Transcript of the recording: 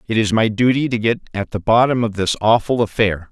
It is my duty to get at the bottom of this awful affair.